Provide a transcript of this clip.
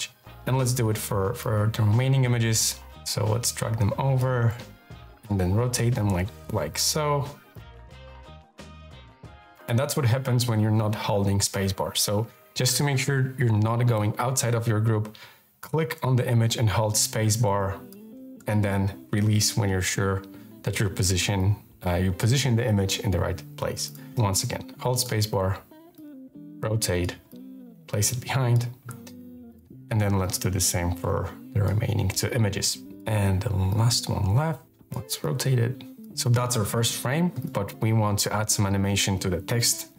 And let's do it for the remaining images. So let's drag them over and then rotate them like so. And that's what happens when you're not holding spacebar. So just to make sure you're not going outside of your group, click on the image and hold spacebar and then release when you're sure that you position the image in the right place. Once again, hold spacebar, rotate, place it behind, and then let's do the same for the remaining 2 images. And the last one left, let's rotate it. So that's our first frame, but we want to add some animation to the text.